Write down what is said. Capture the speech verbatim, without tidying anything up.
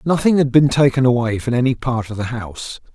Nothing had been taken away from any part of the house,